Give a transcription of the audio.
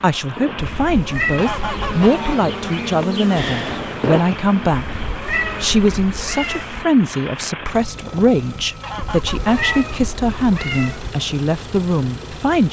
I shall hope to find you both more polite to each other than ever when I come back." She was in such a frenzy of suppressed rage that she actually kissed her hand to him as she left the room. "Find